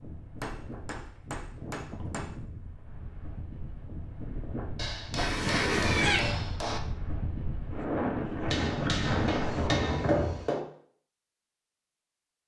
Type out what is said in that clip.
(no speech)